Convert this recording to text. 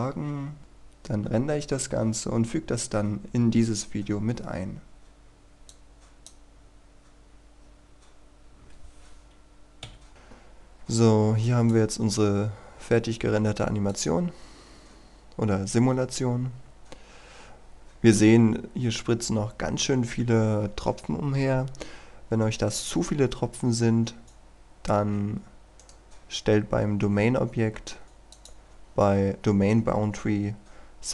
Dann rendere ich das Ganze und füge das dann in dieses Video mit ein. So, hier haben wir jetzt unsere fertig gerenderte Animation oder Simulation. Wir sehen, hier spritzen noch ganz schön viele Tropfen umher. Wenn euch das zu viele Tropfen sind, dann stellt beim Domain-Objekt bei Domain Boundary